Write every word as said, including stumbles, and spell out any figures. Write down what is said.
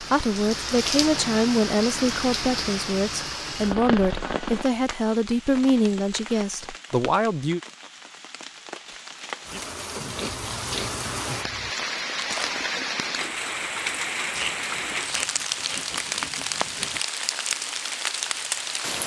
Afterward, there came a time when Alice recalled back those words and wondered if they had held a deeper meaning than she guessed. The wild beauty...